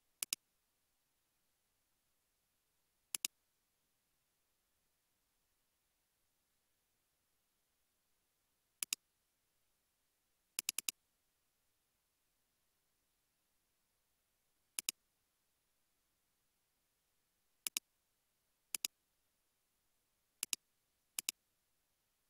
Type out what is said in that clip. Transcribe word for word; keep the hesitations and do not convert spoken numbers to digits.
(no speech)